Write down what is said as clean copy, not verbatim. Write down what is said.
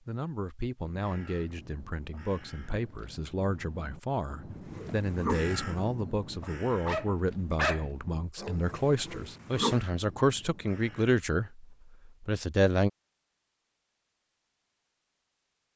The number of people now engaged in printing books and papers is larger by far than in the days when all the books of the world were written by the old monks in their cloisters. Sometimes our course took in Greek literature, but it's a dead language.